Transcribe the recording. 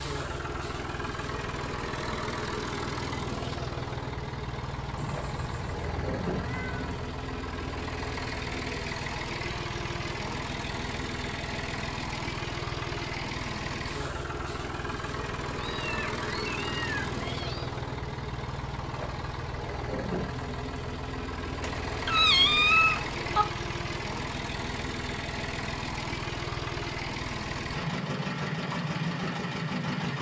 (no speech)